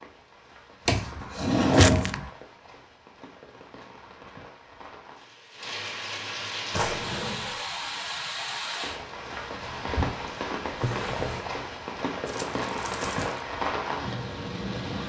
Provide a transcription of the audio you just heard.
(no speech)